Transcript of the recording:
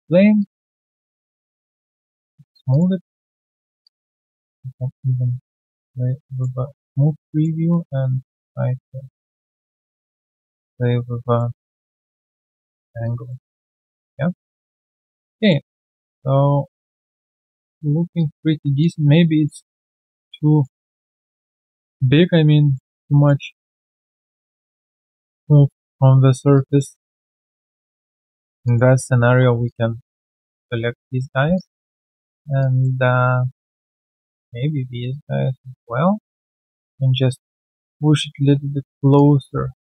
Flame. Hold it. Even move preview and try to play with an angle. Yeah. Okay. So looking pretty decent. Maybe it's too big. I mean, too much move on the surface. In that scenario, we can select these guys and maybe these guys as well, and just push it a little bit closer